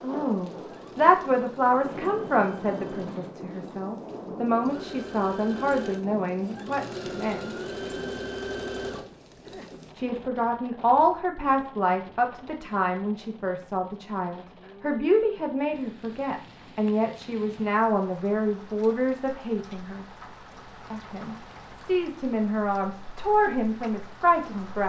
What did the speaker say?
"Oh, that's where the flowers come from," said the Princess to herself, the moment she saw them, hardly knowing what she meant. She had forgotten all her past life up to the time when she first saw the child. Her beauty had made her forget, and yet she was now on the very borders of hating him, seized him in her arms, tore him from his frightened breast.